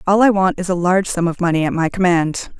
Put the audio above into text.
All I want is a large sum of money at my command.